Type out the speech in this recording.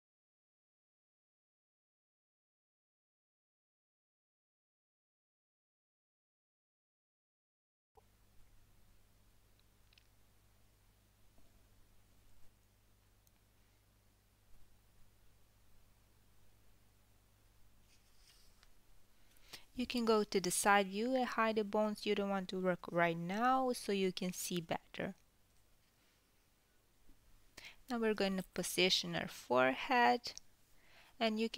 You can go to the side view and hide the bones you don't want to work right now so you can see better. Now we're going to position our forehead, and you